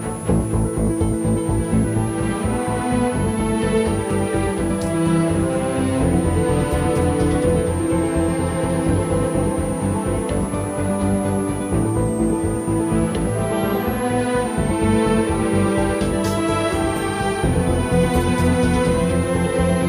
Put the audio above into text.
(no speech)